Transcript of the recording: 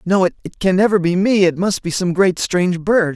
No, it can never be me. It must be some great strange bird.